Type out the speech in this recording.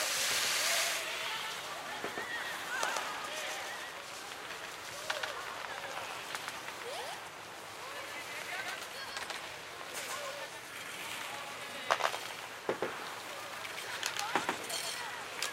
(no speech)